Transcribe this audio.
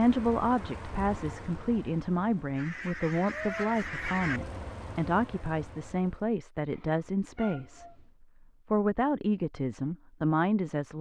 tangible object passes complete into my brain with the warmth of life upon it, and occupies the same place that it does in space. For without egotism, the mind is as